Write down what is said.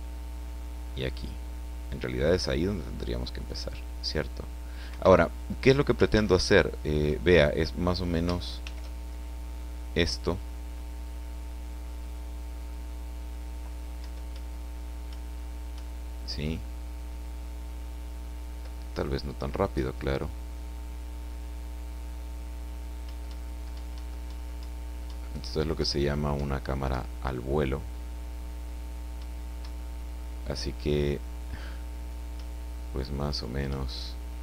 y aquí. En realidad es ahí donde tendríamos que empezar, ¿cierto? Ahora, ¿qué es lo que pretendo hacer? Vea, es más o menos esto. ¿Sí? Tal vez no tan rápido, claro. Esto es lo que se llama una cámara al vuelo. Así que, pues más o menos